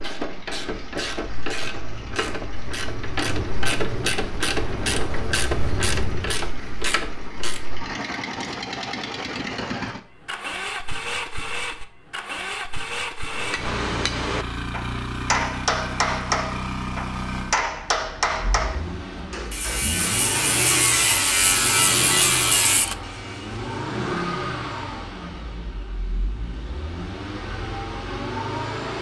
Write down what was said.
(no speech)